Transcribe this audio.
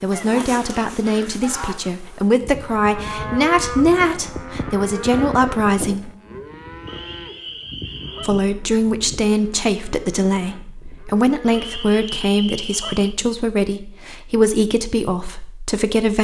There was no doubt about the name to this picture, and with the cry, "Nat, Nat!" there was a general uprising, followed, during which Stan chafed at the delay, and when at length word came that his credentials were ready, he was eager to be off, to forget a